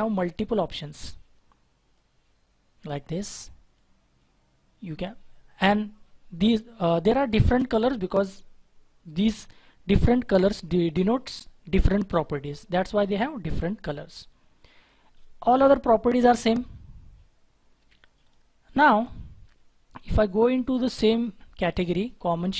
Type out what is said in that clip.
have multiple options like this. You can, and these there are different colors because these different colors denotes different properties. That's why they have different colors. All other properties are same. Now if I go into the same category, common